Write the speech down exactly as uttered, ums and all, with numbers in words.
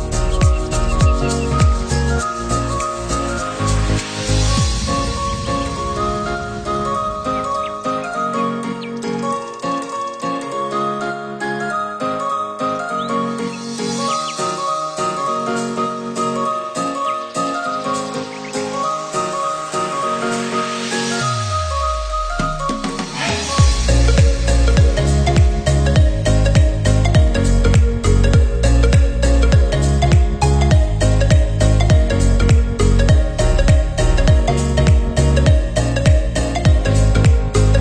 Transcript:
(no speech)